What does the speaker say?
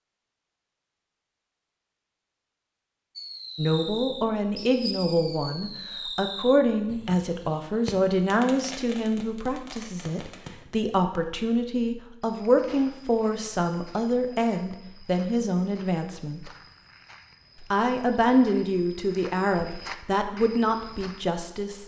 noble or an ignoble one, according as it offers or denies to him who practices it the opportunity of working for some other end than his own advancement. I abandoned you to the Arab. That would not be justice